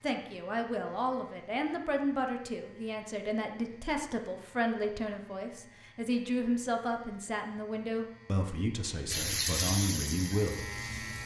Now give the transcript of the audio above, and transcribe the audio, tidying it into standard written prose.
"Thank you, I will, all of it, and the bread and butter too," he answered in that detestable, friendly tone of voice, as he drew himself up and sat in the window. "Well for you to say so, but I really will."